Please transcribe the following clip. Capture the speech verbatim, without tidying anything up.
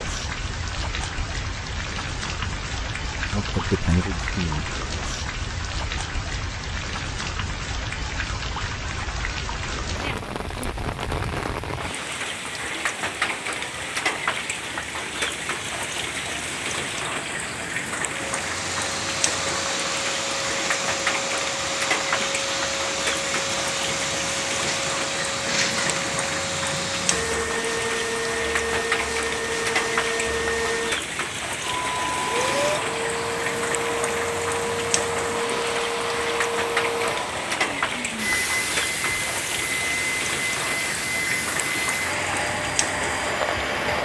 I'll put the tangled tree.